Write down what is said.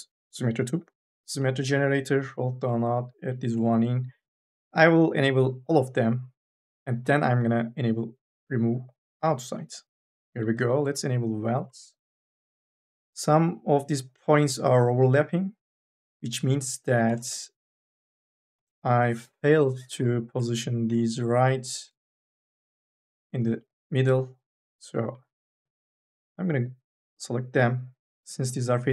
symmetry to symmetry generator, hold down Alt, add this one in. I will enable all of them, and then I'm gonna enable remove outside. Here we go. Let's enable welds. Some of these points are overlapping, which means that I failed to position these right in the middle. So I'm going to select them since these are